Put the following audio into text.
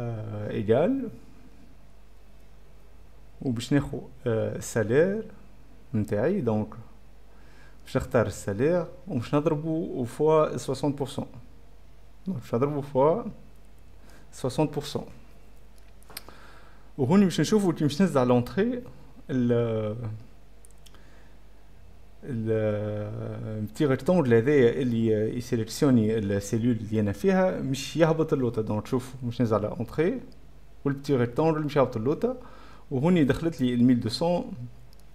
ايجال، وباش ناخو السالير نتاعي. دونك باش نختار السالير وباش نضربو فوا 60%. باش نضربو فوا 60%. وهوني باش نشوفو كي باش نهز على لونطري البتي ريكتونغل هذايا اللي يسيليكسيوني السيلول اللي انا فيها مش يهبط اللوطه. دونك شوف باش نهز على اونطري والبتي ريكتونغل مش يهبط اللوطه، وهوني دخلت لي 1200